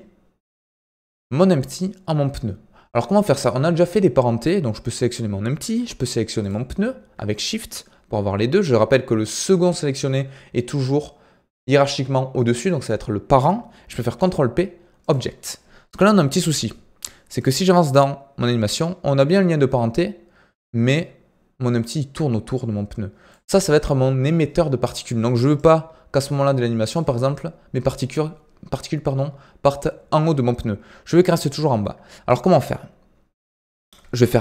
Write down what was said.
mon empty en mon pneu. Alors comment faire ça? On a déjà fait les parentés, donc je peux sélectionner mon empty, je peux sélectionner mon pneu avec Shift pour avoir les deux. Je rappelle que le second sélectionné est toujours hiérarchiquement au-dessus, donc ça va être le parent. Je peux faire CTRL-P, Object. Parce que là on a un petit souci, c'est que si j'avance dans mon animation, on a bien un lien de parenté, mais mon empty tourne autour de mon pneu. Ça va être mon émetteur de particules. Donc je ne veux pas qu'à ce moment-là de l'animation, par exemple, mes particules partent en haut de mon pneu. Je veux qu'elles restent toujours en bas. Alors comment faire? Je vais faire